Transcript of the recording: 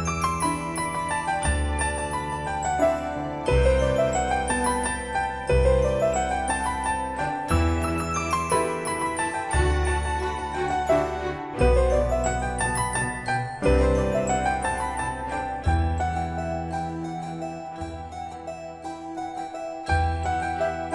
(no speech)